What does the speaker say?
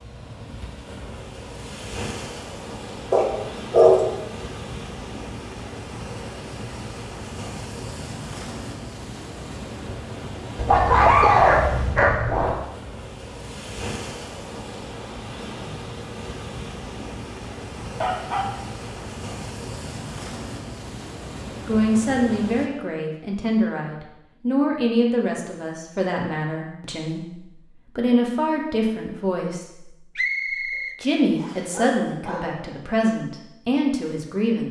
Growing suddenly very grave and tender-eyed, nor any of the rest of us, for that matter, Jimmy, but in a far different voice. Jimmy had suddenly come back to the present and to his grievance.